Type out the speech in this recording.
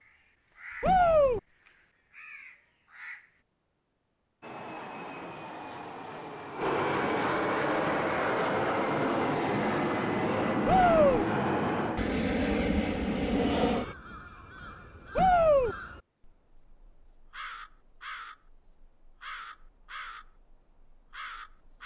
(no speech)